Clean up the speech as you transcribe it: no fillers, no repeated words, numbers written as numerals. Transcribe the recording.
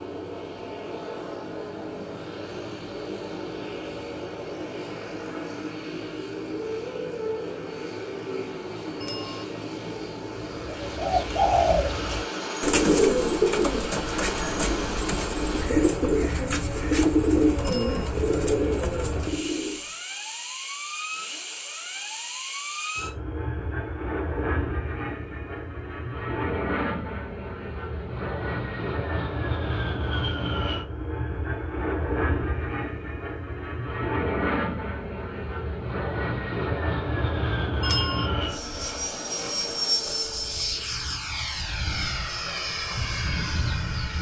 (no speech)